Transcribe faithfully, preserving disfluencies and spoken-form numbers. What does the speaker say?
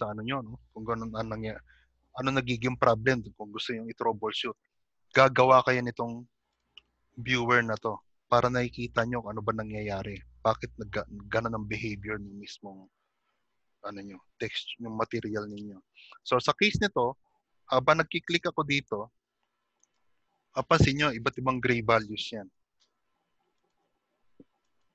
sa ano nyo, no? Kung ganun ano, ano nagiging problem kung gusto yung i-troubleshoot. Gagawa kayo nitong viewer na to para nakikita nyo kung ano ba nangyayari. Bakit nag ganun ang behavior ng mismong ano nyo, text, yung material ninyo. So sa case nito, habang nagkiklik ako dito, apansin nyo, iba't ibang gray values yan.